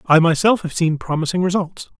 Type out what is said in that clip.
I myself have seen promising results.